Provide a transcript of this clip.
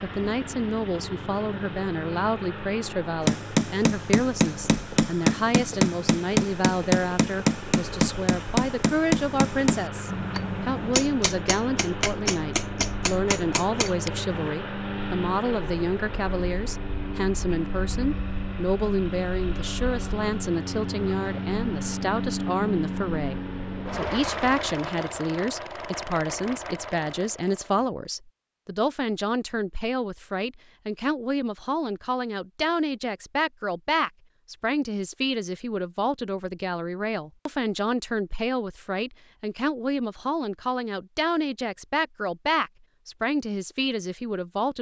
But the knights and nobles who followed her banner loudly praised her valor and her fearlessness, and their highest and most knightly vow thereafter was to swear "by the courage of our princess." Count William was a gallant and courtly knight, learned in all the ways of chivalry, the model of the younger cavaliers, handsome in person, noble in bearing, the surest lance in the tilting yard, and the stoutest arm in the foray. So each faction had its leaders, its partisans, its badges, and its followers. The Dauphin John turned pale with fright, and Count William of Holland, calling out, "Down, Ajax! Back, girl, back!" sprang to his feet as if he would have vaulted over the gallery rail. Dauphin John turned pale with fright, and Count William of Holland, calling out, "Down, Ajax! Back, girl, back!" sprang to his feet as if he would have vaulted